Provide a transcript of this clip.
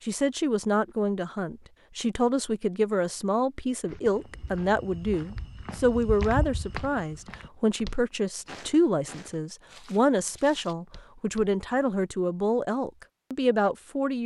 She said she was not going to hunt. She told us we could give her a small piece of ilk, and that would do. So we were rather surprised when she purchased 2 licenses, one a special, which would entitle her to a bull elk. It would be about 40